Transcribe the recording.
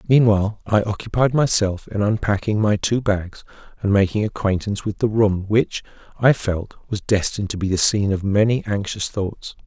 Meanwhile, I occupied myself in unpacking my 2 bags and making acquaintance with the room which, I felt, was destined to be the scene of many anxious thoughts.